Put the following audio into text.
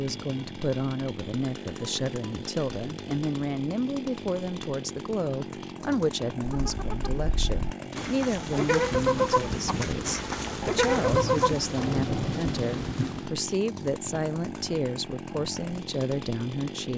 was going to put on over the neck of the shuddering Matilda, and then ran nimbly before them towards the globe on which Edmund was going to lecture, neither of them looking in Matilda's face. But Charles, who just then happened to enter, perceived that silent tears were coursing each other down her cheeks.